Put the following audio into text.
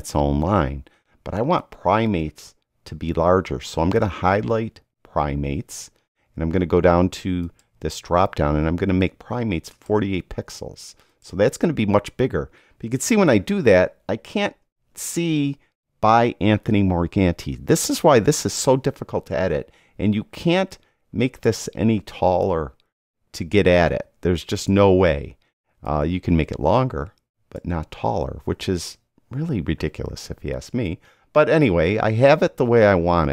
its own line. But I want primates to be larger. So I'm going to highlight primates, and I'm going to go down to this drop down, and I'm going to make primates 48 pixels. So that's going to be much bigger. But you can see when I do that, I can't see by Anthony Morganti. This is why this is so difficult to edit. And you can't make this any taller to get at it. There's just no way. You can make it longer, but not taller, which is really ridiculous if you ask me. But anyway, I have it the way I want it.